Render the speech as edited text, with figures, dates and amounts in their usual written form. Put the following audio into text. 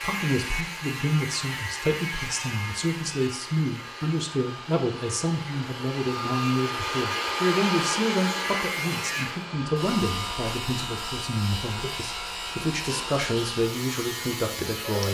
After this practically painless surface, tightly pressed down, the surface lay smooth, understood, leveled as some hand had leveled it long years before. They rendered seal them up at once and took them to London, replied the principal person in the whole case, with which discussions were usually conducted at Roy.